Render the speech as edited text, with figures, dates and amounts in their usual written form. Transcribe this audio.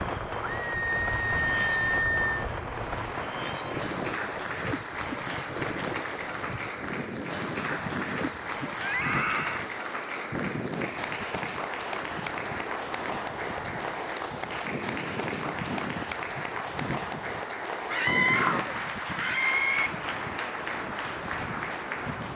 (no speech)